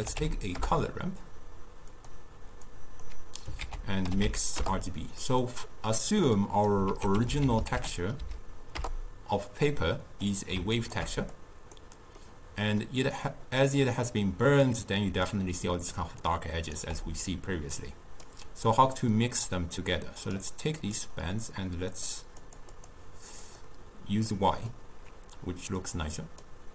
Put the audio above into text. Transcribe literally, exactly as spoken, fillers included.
Let's take a color ramp and mix R G B. So assume our original texture of paper is a wave texture, and it ha as it has been burned, then you definitely see all these kind of dark edges as we see previously. So how to mix them together? So let's take these bands and let's use Y, which looks nicer.